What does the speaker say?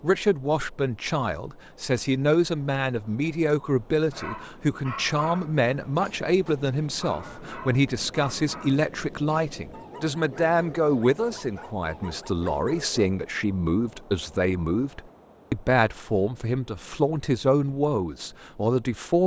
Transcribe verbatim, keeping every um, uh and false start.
Richard Washburn Child says he knows a man of mediocre ability who can charm men much abler than himself when he discusses electric lighting. "Does Madame go with us?" inquired Mister Lorry, seeing that she moved as they moved. Bad form for him to flaunt his own woes, while the deformed